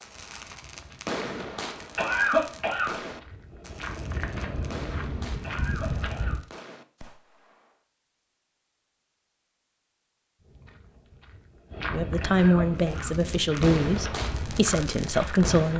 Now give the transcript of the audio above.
We have the time-worn banks of official news, he said to himself consolingly.